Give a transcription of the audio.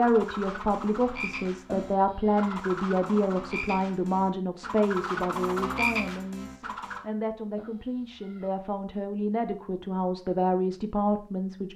majority of public offices that they are planned with the idea of supplying the margin of space above all requirements, and that on their completion they are found wholly inadequate to house the various departments which